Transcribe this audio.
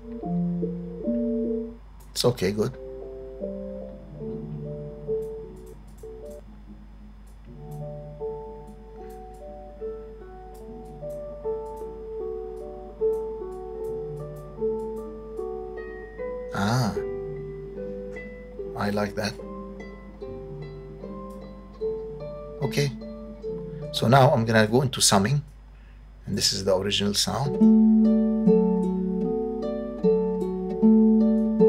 It's okay, good. Ah, I like that. Okay, so now I'm gonna go into summing, and this is the original sound.